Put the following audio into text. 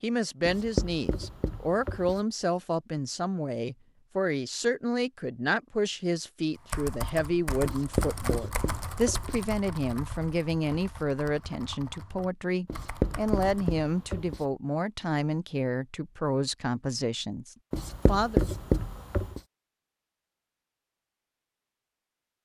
He must bend his knees or curl himself up in some way, for he certainly could not push his feet through the heavy wooden footboard. This prevented him from giving any further attention to poetry and led him to devote more time and care to prose compositions. Father